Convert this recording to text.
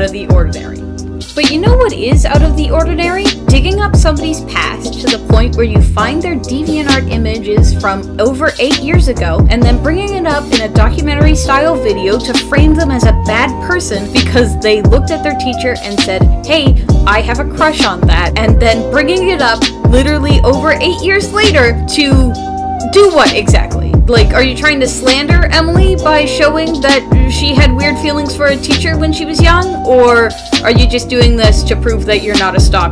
out of the ordinary. But you know what is out of the ordinary? Digging up somebody's past to the point where you find their DeviantArt images from over 8 years ago, and then bringing it up in a documentary-style video to frame them as a bad person because they looked at their teacher and said, hey, I have a crush on that, and then bringing it up literally over 8 years later to do what exactly? Like, are you trying to slander Emily by showing that she had weird feelings for a teacher when she was young? Or are you just doing this to prove that you're not a stalker?